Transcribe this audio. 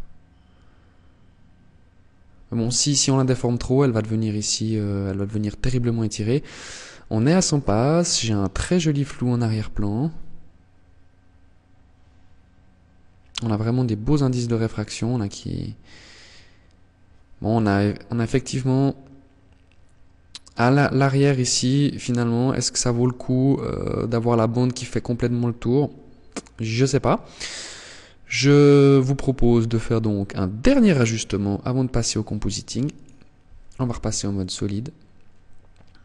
Bon, si on la déforme trop, elle va devenir ici, elle va devenir terriblement étirée. On est à 100 passes, j'ai un très joli flou en arrière-plan. On a vraiment des beaux indices de réfraction là qui... Bon, on a effectivement à l'arrière ici, finalement, est-ce que ça vaut le coup d'avoir la bande qui fait complètement le tour? Je sais pas. Je vous propose de faire donc un dernier ajustement avant de passer au compositing. On va repasser en mode solide.